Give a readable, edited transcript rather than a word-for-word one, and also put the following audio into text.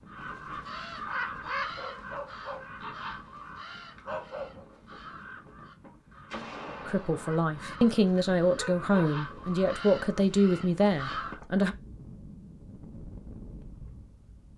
Cripple for life, thinking that I ought to go home, and yet what could they do with me there? And